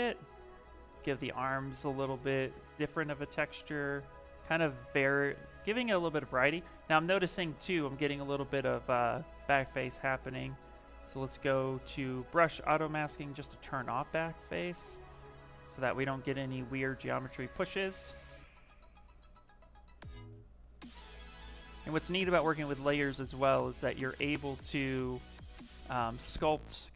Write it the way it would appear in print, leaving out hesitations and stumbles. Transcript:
it. Give the arms a little bit different of a texture, kind of giving it a little bit of variety. Now I'm noticing too, I'm getting a little bit of back face happening. So let's go to brush auto masking just to turn off back face so that we don't get any weird geometry pushes. And what's neat about working with layers as well is that you're able to sculpt